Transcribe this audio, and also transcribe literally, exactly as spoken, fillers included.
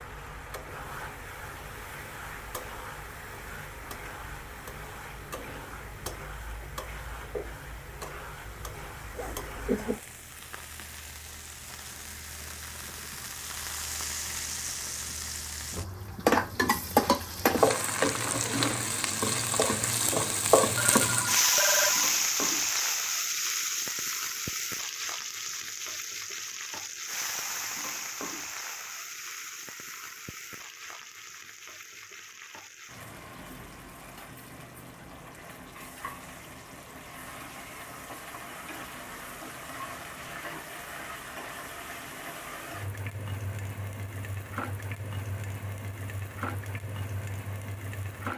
(no speech)